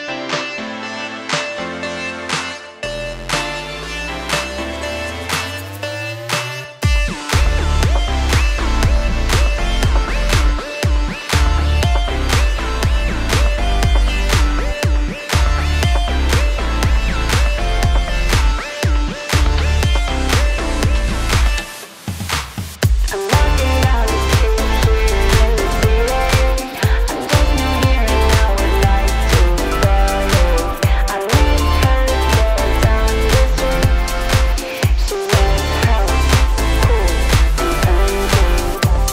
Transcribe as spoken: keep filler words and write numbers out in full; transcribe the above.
(no speech)